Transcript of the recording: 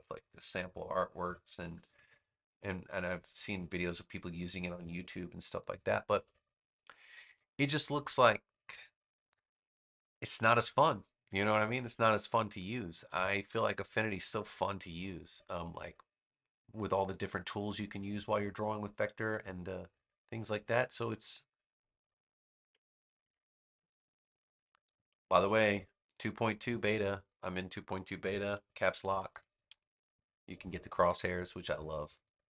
like the sample artworks, and I've seen videos of people using it on YouTube and stuff like that, but it just looks like it's not as fun. You know what I mean? It's not as fun to use. I feel like Affinity is so fun to use, like with all the different tools you can use while you're drawing with vector and things like that. So it's, by the way, 2.2 beta. I'm in 2.2 beta, caps lock. You can get the crosshairs, which I love.